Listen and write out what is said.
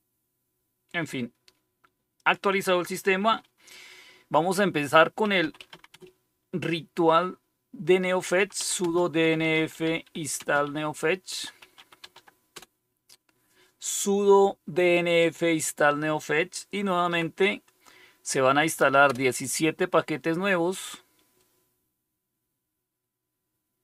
En fin, actualizado el sistema, vamos a empezar con el ritual de NeoFetch, sudo dnf install NeoFetch, sudo dnf install NeoFetch, y nuevamente se van a instalar 17 paquetes nuevos.